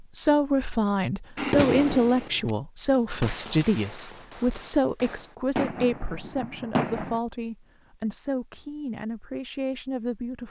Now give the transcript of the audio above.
so refined, so intellectual, so fastidious, with so exquisite a perception of the faulty, and so keen an appreciation of the beautiful.